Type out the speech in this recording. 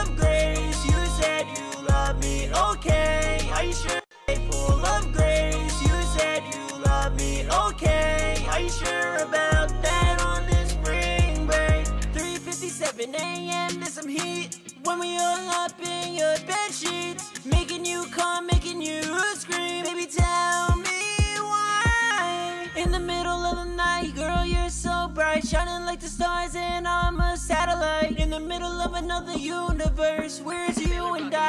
of grace, you said you love me, okay. Are you sure? Full of grace, you said you love me, okay. Are you sure about that on this spring break? 3:57 a.m. there's some heat when we all up in your bed sheets, making you come, making you scream. Baby, tell me why. In the middle of the night, girl, you're so bright, shining like the stars and I'm a satellite. In the middle of another universe, where's you and I?